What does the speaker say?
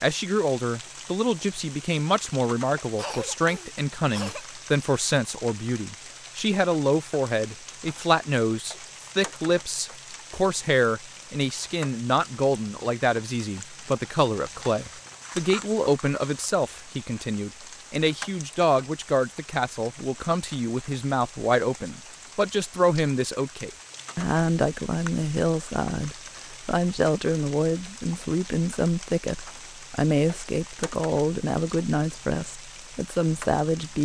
As she grew older, the little gypsy became much more remarkable for strength and cunning than for sense or beauty. She had a low forehead, a flat nose, thick lips, coarse hair, and a skin not golden like that of Zizi, but the color of clay. "The gate will open of itself," he continued, "and a huge dog which guards the castle will come to you with his mouth wide open. But just throw him this oatcake." And I climb the hillside, find shelter in the woods, and sleep in some thicket. I may escape the cold and have a good night's rest, but some savage beast